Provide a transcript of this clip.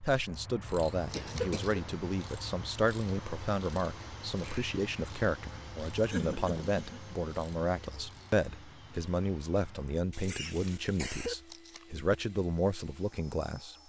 Passion stood for all that, and he was ready to believe that some startlingly profound remark, some appreciation of character, or a judgment upon an event, bordered on miraculous. Bed. His money was left on the unpainted wooden chimney-piece. His wretched little morsel of looking-glass,